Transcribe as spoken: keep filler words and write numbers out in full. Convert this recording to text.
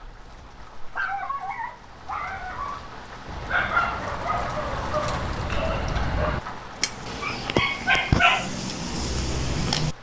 (no speech)